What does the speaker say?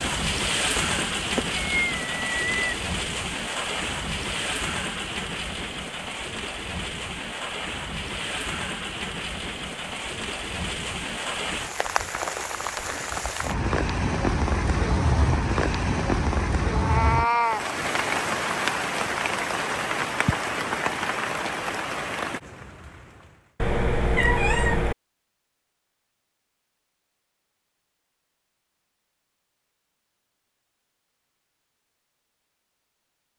(no speech)